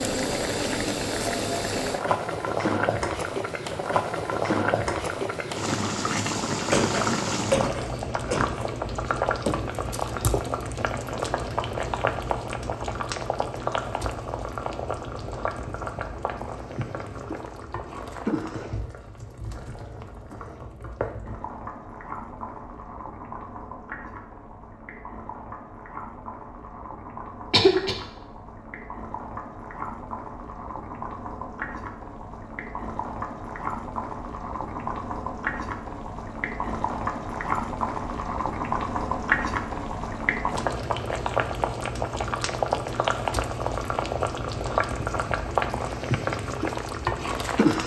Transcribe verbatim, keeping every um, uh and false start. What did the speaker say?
(no speech)